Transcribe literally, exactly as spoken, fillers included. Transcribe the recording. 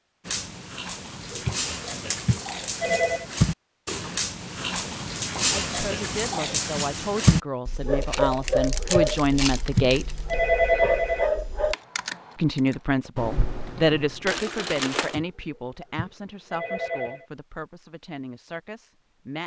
Did look as though I told you, girl, said Mabel Allison, who had joined them at the gate. Continued the principal, that it is strictly forbidden for any pupil to absent herself from school for the purpose of attending a circus, matinee,